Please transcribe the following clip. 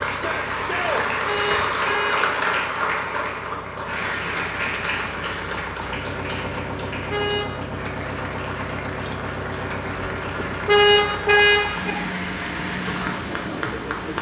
Stand still!